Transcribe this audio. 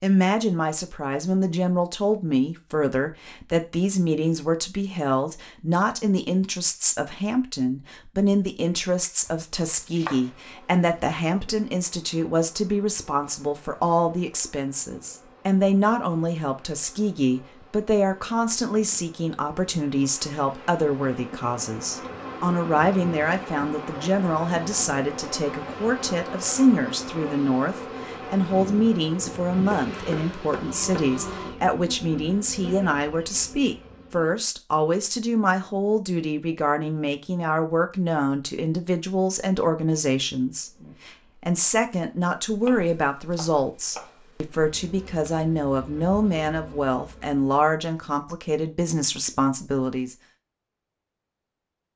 Imagine my surprise when the General told me, further, that these meetings were to be held, not in the interests of Hampton, but in the interests of Tuskegee, and that the Hampton Institute was to be responsible for all the expenses. And they not only help Tuskegee, but they are constantly seeking opportunities to help other worthy causes. On arriving there, I found that the General had decided to take a quartet of singers through the North and hold meetings for a month in important cities, at which meetings he and I were to speak. First, always to do my whole duty regarding making our work known to individuals and organizations. And second, not to worry about the results. Refer to because I know of no man of wealth and large and complicated business responsibilities